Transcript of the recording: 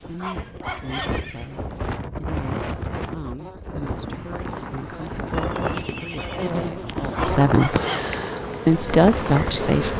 Strange to say, it is, to some, the most horrid, uncomfortable, and disagreeable thing of all the 7. Vince does vouchsafe